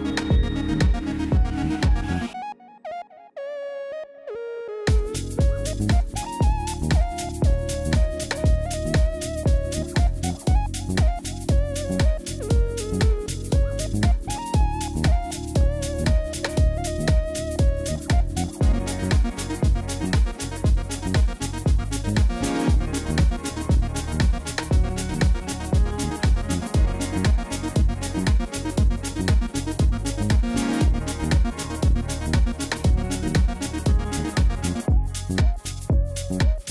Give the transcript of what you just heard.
(no speech)